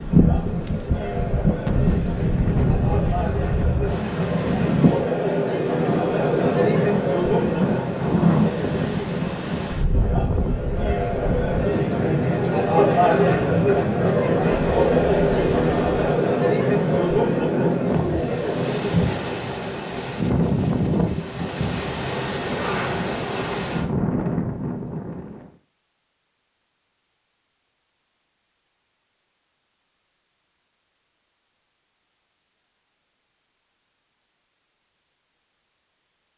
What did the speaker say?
(no speech)